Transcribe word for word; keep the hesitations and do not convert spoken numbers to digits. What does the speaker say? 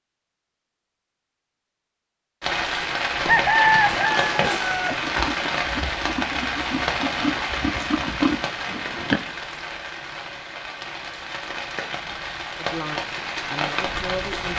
Like, and I looked all this and